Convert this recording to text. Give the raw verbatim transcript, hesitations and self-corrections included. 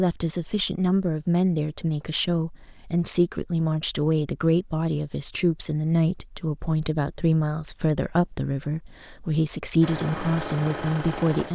left a sufficient number of men there to make a show, and secretly marched away the great body of his troops in the night to a point about three miles further up the river, where he succeeded in crossing with them before the